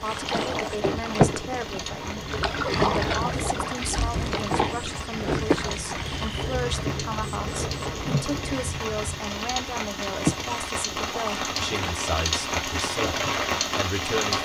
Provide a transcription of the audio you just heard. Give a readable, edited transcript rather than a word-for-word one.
Altogether, the big man was terribly frightened, and when all the 16 small Indians rushed from the bushes and flourished their tomahawks, he took to his heels and ran down the hill as fast as he could go. Shin sidestepped his sword, and returning